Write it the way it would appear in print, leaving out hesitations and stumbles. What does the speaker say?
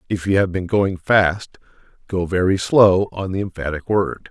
If you have been going fast, go very slow on the emphatic word.